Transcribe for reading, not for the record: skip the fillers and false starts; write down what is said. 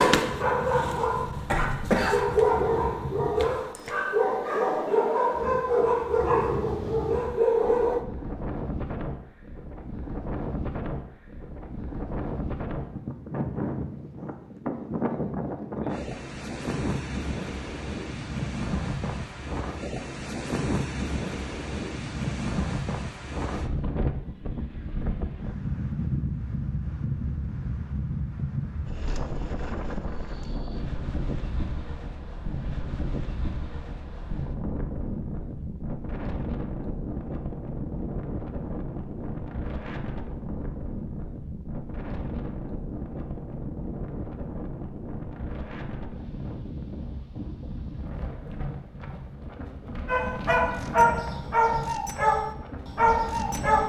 (no speech)